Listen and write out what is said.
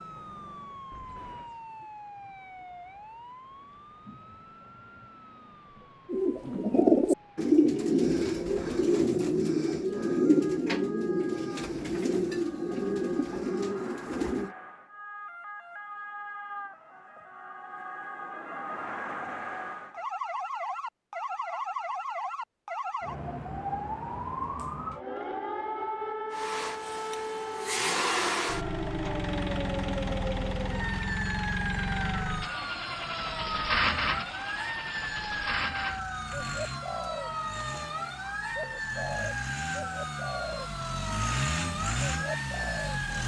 (no speech)